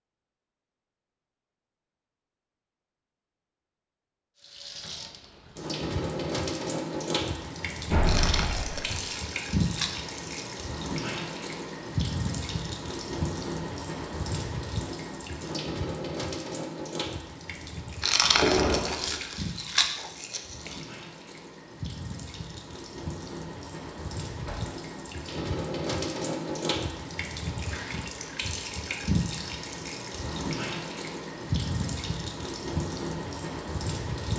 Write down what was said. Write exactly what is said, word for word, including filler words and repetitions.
(no speech)